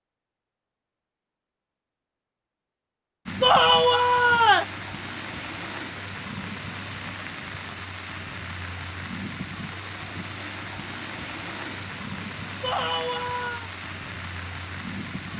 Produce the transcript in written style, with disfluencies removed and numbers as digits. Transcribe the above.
Boa! Boa!